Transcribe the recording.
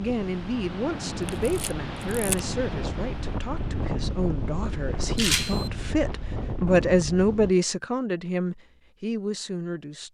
Again, indeed, wants to debate the matter and assert his right to talk to his own daughter as he thought fit, but as nobody seconded him, he was soon reduced